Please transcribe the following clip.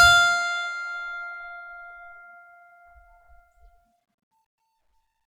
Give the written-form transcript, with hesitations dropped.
(no speech)